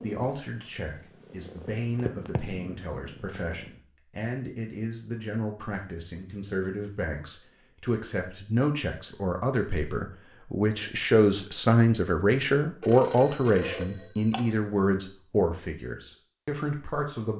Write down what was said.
The altered check is the bane of the paying teller's profession, and it is the general practice in conservative banks to accept no checks or other paper which shows signs of erasure or alteration in either words or figures. Different parts of the